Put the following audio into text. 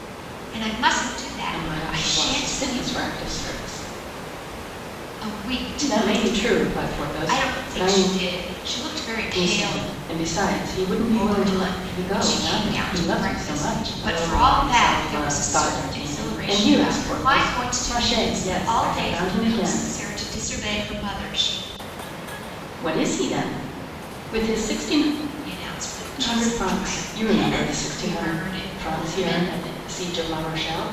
And I mustn't do that. I shan't sit in this districts. A week to that may be true, but Porthos. I don't think she did. She looked very pale. And besides, he wouldn't be willing to let me go. She came down to breakfast. So much. But for all that, there was a certain exhilaration. And you asked for my going to do all day for Sarah to disobey her mother. What is he then? With his 1,600 francs. You remember the 1,600 francs here at the Siege of La Rochelle?